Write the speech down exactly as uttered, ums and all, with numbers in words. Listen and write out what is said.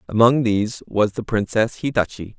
Among these was the Princess Hitachi.